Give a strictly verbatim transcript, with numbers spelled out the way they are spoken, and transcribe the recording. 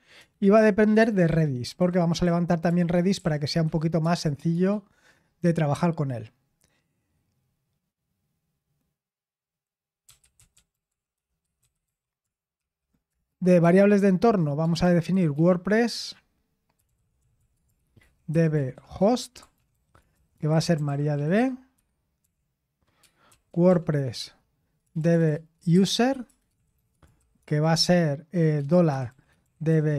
Y va a depender de Redis, porque vamos a levantar también Redis para que sea un poquito más sencillo de trabajar con él. De variables de entorno vamos a definir WordPress db host, que va a ser MariaDB, WordPress db user, que va a ser eh, $db